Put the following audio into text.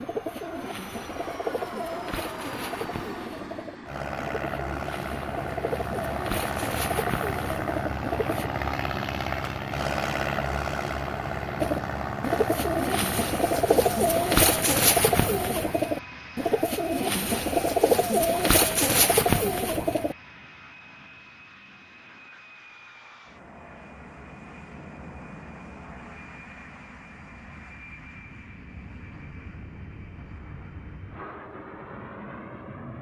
(no speech)